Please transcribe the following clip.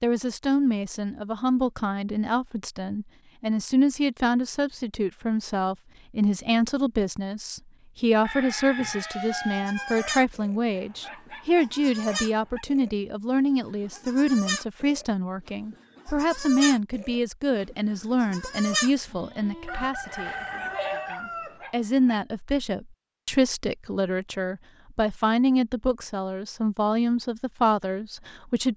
There was a stonemason of a humble kind in Alfredston, and as soon as he had found a substitute for himself in his aunt's little business, he offered his services to this man for a trifling wage. Here Jude had the opportunity of learning at least the rudiments of freestone working. Perhaps a man could be as good and as learned and as useful in the capacity as in that of bishop. Patristic literature, by finding at the booksellers some volumes of the Fathers which had